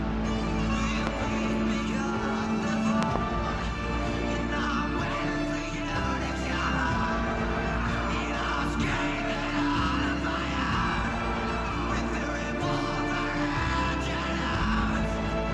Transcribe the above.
(no speech)